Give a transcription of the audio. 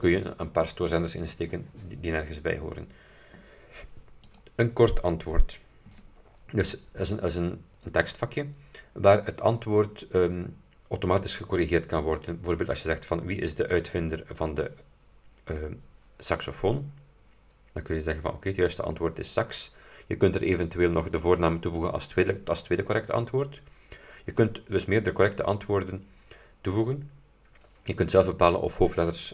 kun je een paar stoorzenders insteken die nergens bij horen. Een kort antwoord. Dus dat is een tekstvakje waar het antwoord automatisch gecorrigeerd kan worden. Bijvoorbeeld als je zegt van wie is de uitvinder van de saxofoon, dan kun je zeggen van oké, het juiste antwoord is sax. Je kunt er eventueel nog de voornaam toevoegen als tweede correcte antwoord. Je kunt dus meerdere correcte antwoorden toevoegen. Je kunt zelf bepalen of hoofdletters